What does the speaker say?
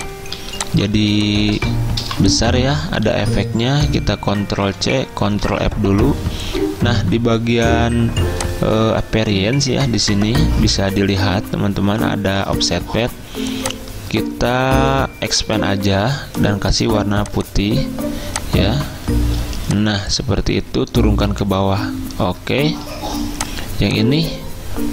jadi besar ya, ada efeknya. Kita Ctrl C, Ctrl F dulu. Nah, di bagian appearance ya, di sini bisa dilihat teman-teman ada offset pad. Kita expand aja dan kasih warna putih ya. Nah, seperti itu, turunkan ke bawah. Oke. Yang ini